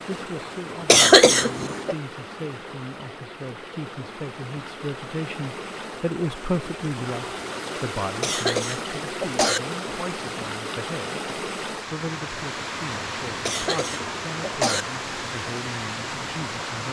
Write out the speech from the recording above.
This was things are safe when Officer Keith Inspector Heat's reputation, but it was perfectly black. The body was laying next to the sea, again twice as long as the head, so that it appeared to see the short of the holding hands of Jesus and